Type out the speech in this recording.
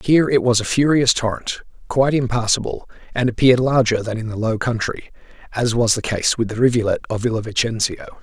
Here it was a furious torrent, quite impassable, and appeared larger than in the Low Country, as was the case with the rivulet of Villavicenzio.